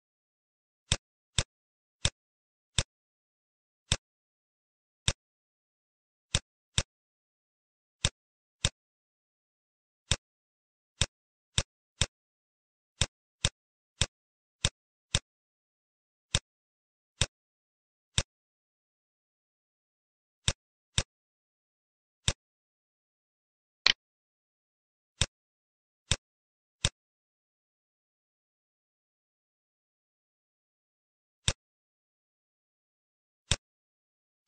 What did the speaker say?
(no speech)